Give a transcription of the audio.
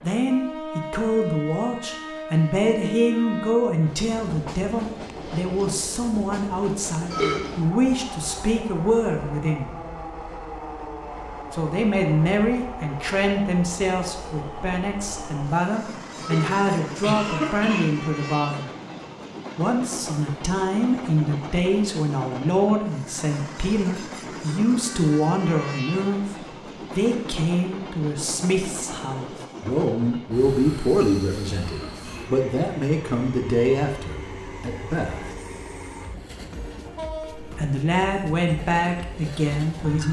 Then he called the watch and bade him go and tell the devil there was someone outside who wished to speak a word with him. So they made merry and trained themselves with bannocks and butter and had a drop of brandy into the bottle. Once on a time, in the days when our Lord and St. Peter used to wander on earth, they came to a smith's house. Rome will be poorly represented, but that may come the day after, at Bath. And the lad went back again to his